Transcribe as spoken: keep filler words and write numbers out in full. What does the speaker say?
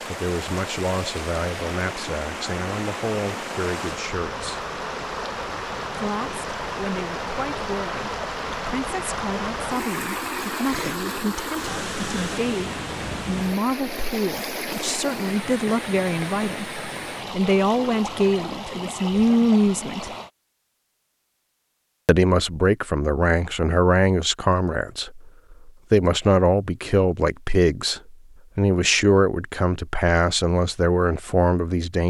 but there was much loss of valuable knapsacks and, on the whole, very good shirts. Last, when they were quite weary, Princess Carta suddenly, with nothing, content her but to bathe in the marble pool, which certainly did look very inviting, and they all went gaily to this new amusement. That he must break from the ranks and harangue his comrades. They must not all be killed like pigs, and he was sure it would come to pass unless they were informed of these dangers.